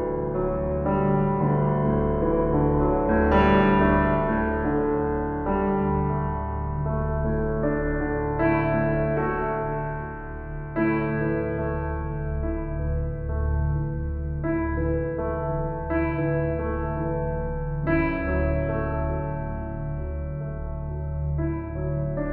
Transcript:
(no speech)